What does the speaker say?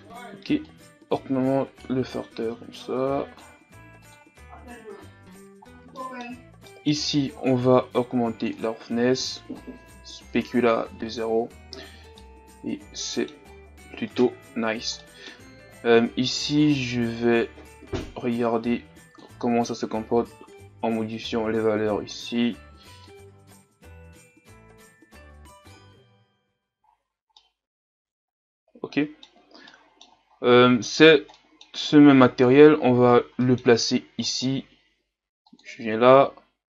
Ok, maintenant le starter comme ça. Ici on va augmenter la roughness, spécula de 0 et c'est plutôt nice. Ici je vais regarder comment ça se comporte en modifiant les valeurs ici. Ok, c'est ce même matériel, on va le placer ici. Je viens là,